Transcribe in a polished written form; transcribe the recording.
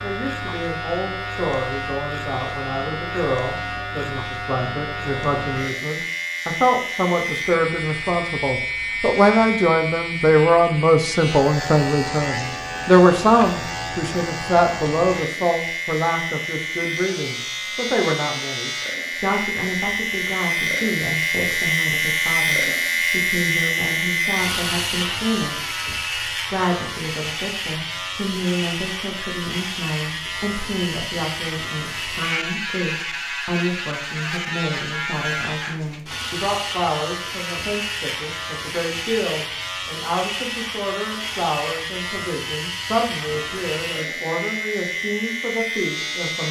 There used to be an old story going about when I was a girl, said Mrs. Blankett, with much amusement. I felt somewhat disturbed and responsible, but when I joined them, they were on most simple and friendly terms. There were some who should have sat below the salt for lack of this good breeding, but they were not many. Josh was unabashedly glad to see and shake the hand of his father. Between him and himself there had been a feeling. Glad to see his little sister, whom he remembered so pretty and smiling, and seeing that the operation of time, grief, and misfortune had made in the shadows of men. He brought flowers from the fence thicket at the great field, and out of the disorder of flowers and provisions suddenly appeared as orderly a scene for the feast as the